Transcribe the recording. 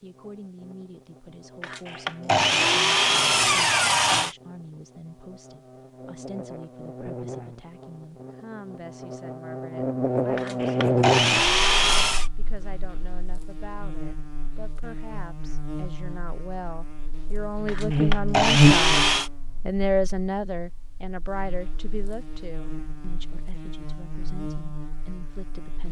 He accordingly immediately put his whole force in motion. The British army was then posted, ostensibly for the purpose of attacking them. Come, Bessie, said Margaret. Because I don't know enough about it. But perhaps, as you're not well, you're only looking on one side, and there is another and a brighter to be looked to. Image or effigy to represent him, and inflicted the